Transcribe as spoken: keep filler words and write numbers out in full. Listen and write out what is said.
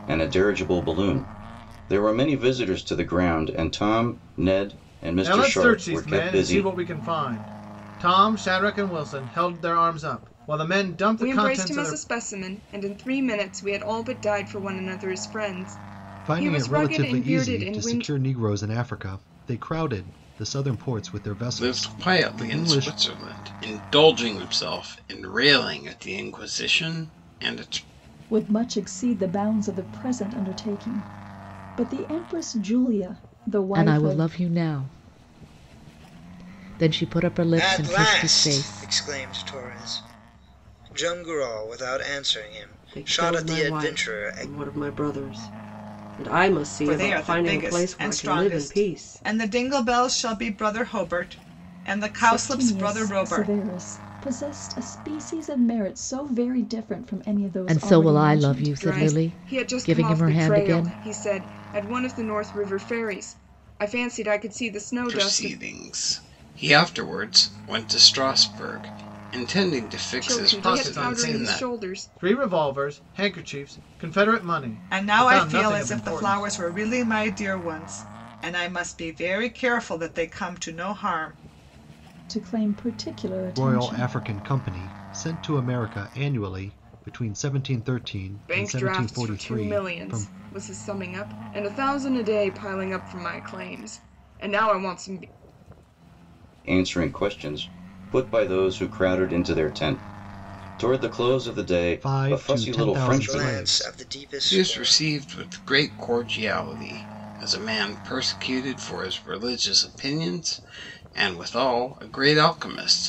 and a dirigible balloon. There were many visitors to the ground, and Tom, Ned, and Mister Now let's Sharp search these were kept men busy. And see what we can find. Tom, Shadrach, and Wilson held their arms up, while the men dumped the contents of their... We embraced him as a specimen, and in three minutes we had all but died for one another as friends. Finding it relatively easy to secure Negroes in Africa, they crowded the southern ports with their vessels. Lived quietly in English... Switzerland, indulging himself in railing at the Inquisition and its... would much exceed the bounds of the present undertaking. But the Empress Julia, the wife of... And I will love you now. Then she put up her lips At and kissed his face. Exclaimed Torres. Joam Garral, without answering him, they shot at the adventurer and one of my brothers. And I must see about finding a place where I can live in peace. And the Dingle Bells shall be Brother Hobart, and the Cowslips Brother Robert. Severus possessed a species of merit so very different from any of those. And so will I love you, said Lily, he had just giving him her hand trail, again. He said, at one of the North River ferries. I fancied I could see the snow dust. Proceedings. He afterwards went to Strasbourg, intending to fix Children, his pockets in that. Shoulders. Three revolvers, handkerchiefs, Confederate money. And now I feel as if the flowers were really my dear ones, and I must be very careful that they come to no harm. To claim particular attention. Royal African Company sent to America annually between seventeen thirteen Bank and seventeen forty-three. For two millions from... was his summing up, and a thousand a day piling up from my claims. And now I want some... answering questions put by those who crowded into their tent. Toward the close of the day, Five a fussy little Frenchman he was received with great cordiality as a man persecuted for his religious opinions, and withal a great alchemist,